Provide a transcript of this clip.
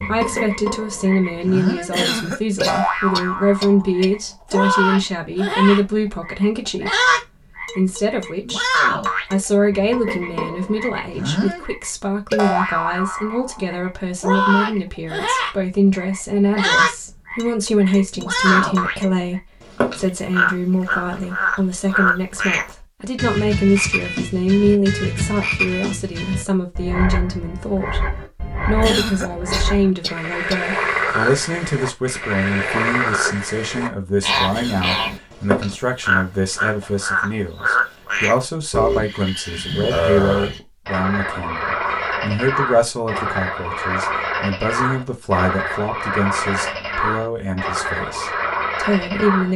I expected to have seen a man nearly as old as Methuselah, with a reverend beard, dirty and shabby, and with a blue pocket handkerchief. Instead of which, I saw a gay-looking man of middle age, with quick sparkling black eyes, and altogether a person of modern appearance, both in dress and address. "He wants you and Hastings to meet him at Calais," said Sir Andrew more quietly, "on the 2nd of next month." I did not make a mystery of his name merely to excite curiosity, as some of the young gentlemen thought, nor because I was ashamed of my low birth. Listening to this whispering and feeling the sensation of this drawing out and the construction of this edifice of needles, he also saw by glimpses a red halo round the candle, and heard the rustle of the cockroaches and the buzzing of the fly that flopped against his pillow and his face. Even